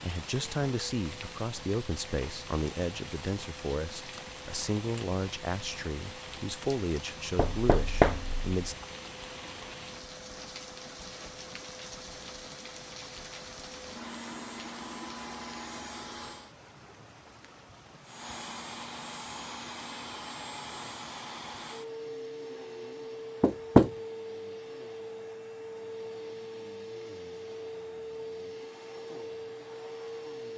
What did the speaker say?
I had just time to see, across the open space, on the edge of the denser forest, a single large ash tree, whose foliage showed bluish amidst